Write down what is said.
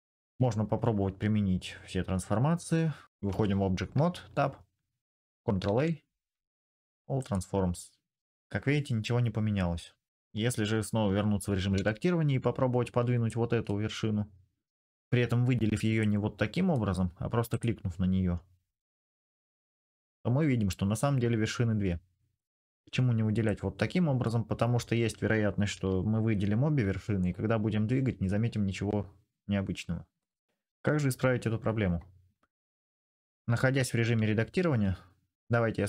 Можно попробовать применить все трансформации. Выходим в Object Mode, Tab, Ctrl-A, All Transforms. Как видите, ничего не поменялось. Если же снова вернуться в режим редактирования и попробовать подвинуть вот эту вершину, при этом выделив ее не вот таким образом, а просто кликнув на нее, то мы видим, что на самом деле вершины две. Почему не выделять вот таким образом? Потому что есть вероятность, что мы выделим обе вершины, и когда будем двигать, не заметим ничего необычного. Как же исправить эту проблему? Находясь в режиме редактирования, давайте я